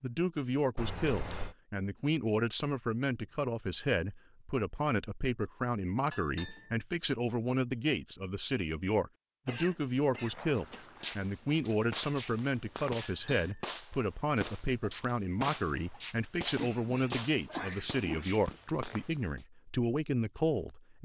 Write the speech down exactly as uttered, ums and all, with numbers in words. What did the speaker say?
The Duke of York was killed, and the Queen ordered some of her men to cut off his head, put upon it a paper crown in mockery, and fix it over one of the gates of the city of York. The Duke of York was killed, and the Queen ordered some of her men to cut off his head, put upon it a paper crown in mockery, and fix it over one of the gates of the city of York. Struck the ignorant, to awaken the cold,